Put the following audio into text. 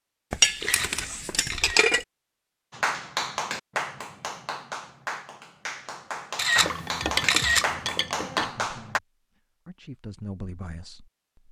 Our chief does nobly by us.